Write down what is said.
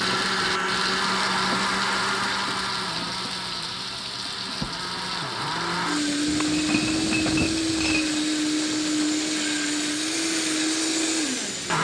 (no speech)